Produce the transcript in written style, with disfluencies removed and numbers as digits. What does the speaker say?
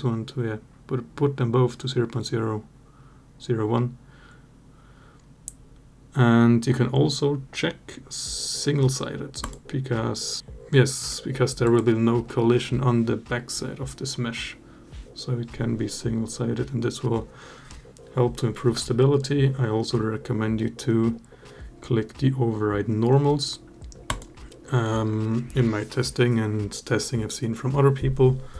want to put them both to 0.001. And you can also check single-sided, because there will be no collision on the backside of this mesh. So it can be single-sided, and this will help to improve stability. I also recommend you to click the override normals. In my testing and testing I've seen from other people,